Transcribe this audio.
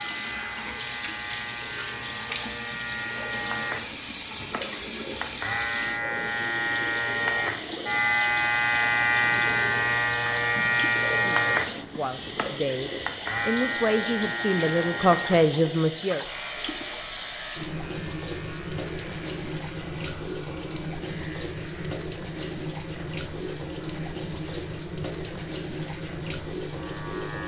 Whilst today, in this way he had seen the little cortege of Monsieur.